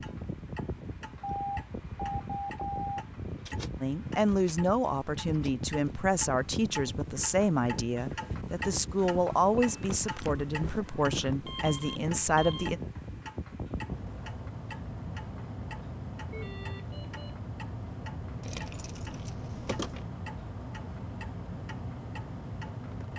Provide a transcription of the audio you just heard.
and lose no opportunity to impress our teachers with the same idea that the school will always be supported in proportion as the inside of the